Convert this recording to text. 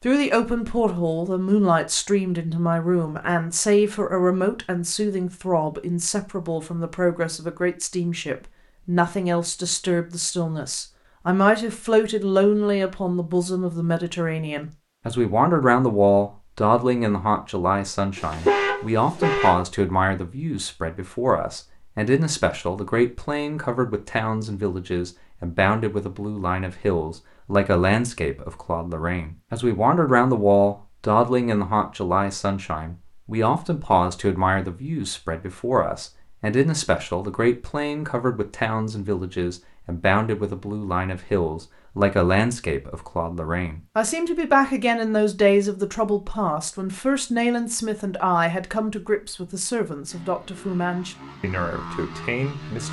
Through the open porthole the moonlight streamed into my room, and, save for a remote and soothing throb inseparable from the progress of a great steamship, nothing else disturbed the stillness. I might have floated lonely upon the bosom of the Mediterranean. As we wandered round the wall, dawdling in the hot July sunshine, we often paused to admire the views spread before us, and in especial the great plain covered with towns and villages and bounded with a blue line of hills, like a landscape of Claude Lorraine. As we wandered round the wall, dawdling in the hot July sunshine, we often paused to admire the views spread before us, and in especial the great plain covered with towns and villages and bounded with a blue line of hills, like a landscape of Claude Lorraine. I seem to be back again in those days of the troubled past, when first Nayland Smith and I had come to grips with the servants of Dr. Fu Manchu. In order to obtain Mr.